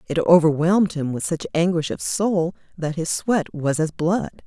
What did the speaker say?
It overwhelmed him with such anguish of soul that his sweat was as blood.